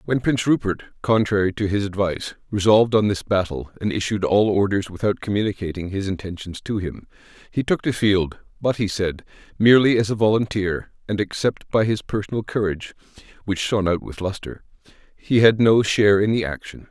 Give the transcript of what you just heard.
When Prince Rupert, contrary to his advice, resolved on this battle and issued all orders without communicating his intentions to him, he took the field, but, he said, merely as a volunteer, and except by his personal courage, which shone out with lustre, he had no share in the action.